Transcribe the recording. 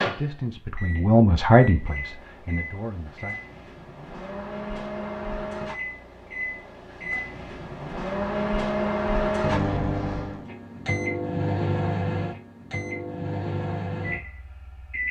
The distance between Wilma's hiding place and the door on the side.